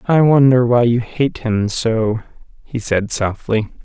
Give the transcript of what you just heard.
"I wonder why you hate him so," he said softly.